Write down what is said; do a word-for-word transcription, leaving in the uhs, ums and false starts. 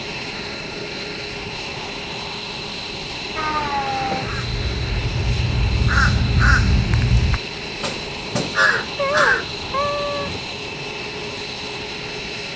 (no speech)